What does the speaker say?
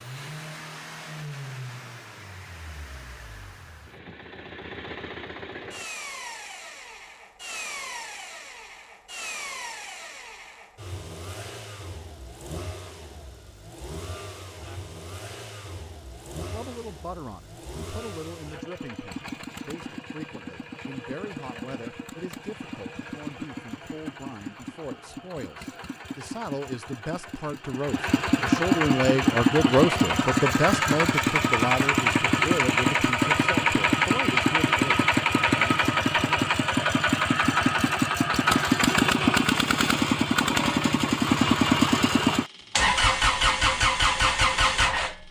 Rub a little butter on it and put a little in the dripping pan. Baste frequently. In very hot weather, it is difficult to corn beef from cold brine before it spoils. The saddle is the best part to roast. The shoulder and leg are good roasted, but the best mode to cook the latter is to boil it with a piece of salt pork. Boil is good